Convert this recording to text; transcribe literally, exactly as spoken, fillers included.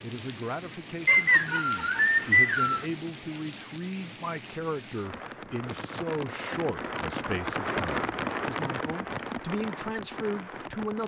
It is a gratification to me to have been able to retrieve my character in so short a space of time. As Michael, to being transferred to another